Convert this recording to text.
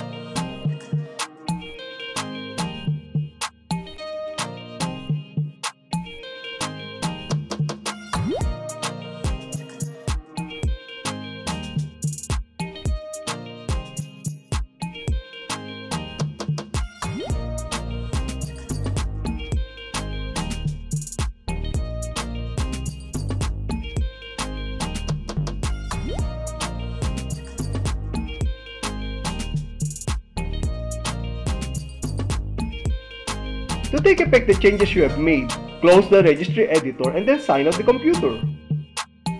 To take effect the changes you have made, close the registry editor and then sign out the computer.